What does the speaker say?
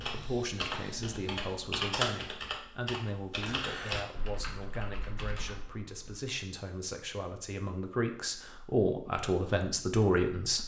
proportion of cases the impulse was organic, and it may well be that there was an organic and racial predisposition to homosexuality among the Greeks, or, at all events, the Dorians.